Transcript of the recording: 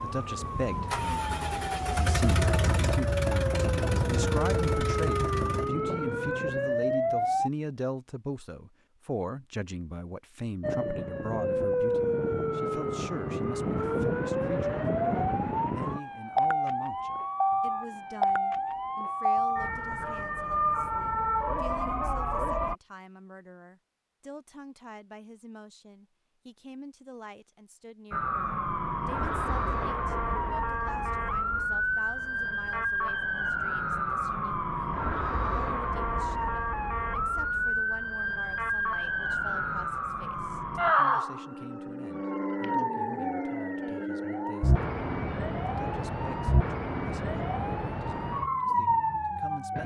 The Duchess begged him to see her. Describe and portray the beauty and features of the Lady Dulcinea del Toboso, for, judging by what fame trumpeted abroad of her beauty, she felt sure she must be the fairest creature in the world, nay, in all La Mancha. It was done, and Frail looked at his hands helplessly, feeling himself a second time a murderer. Still tongue-tied by his emotion, he came into the light and stood near her. David slept late and awoke at last to find himself thousands of miles away from his dreams in this unique room, all in the deepest shadow, except for the one warm bar of sunlight which fell across his face. The conversation came to an end, and Don Quixote retired to take his midday sleep. The Duchess begged Sancho, as he had already desired, to come and spend